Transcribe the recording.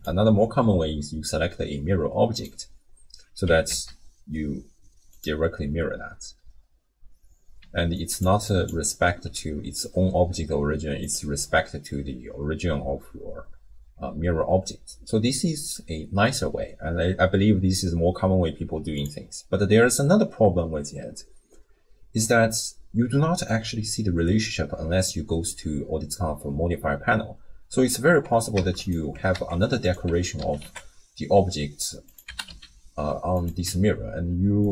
Another more common way is you select a mirror object so that you directly mirror that. And it's not respect to its own object origin, it's respect to the origin of your mirror object. So this is a nicer way, and I believe this is a more common way people doing things. But there is another problem with it, is that you do not actually see the relationship unless you go to all this kind of modifier panel. So it's very possible that you have another declaration of the object on this mirror, and you